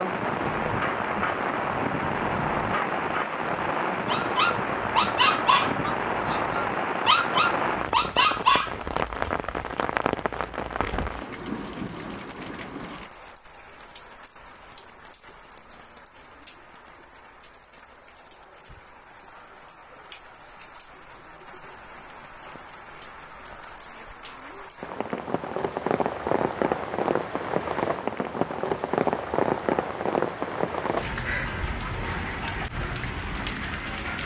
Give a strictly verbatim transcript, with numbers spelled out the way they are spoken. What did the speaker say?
(no speech)